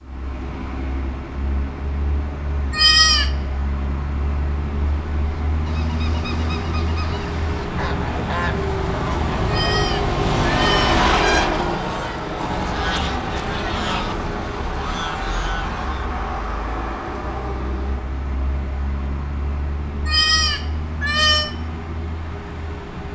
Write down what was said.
Tama yan.